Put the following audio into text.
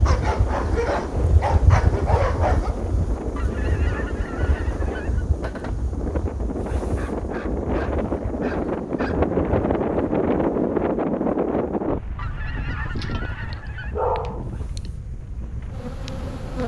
(no speech)